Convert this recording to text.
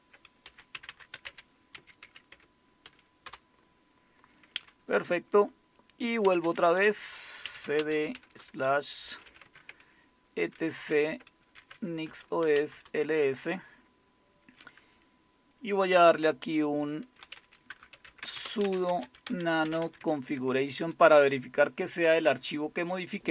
Perfecto. Y vuelvo otra vez. cd/etc nixos ls. Y voy a darle aquí un sudo nano configuration para verificar que sea el archivo que modifiqué.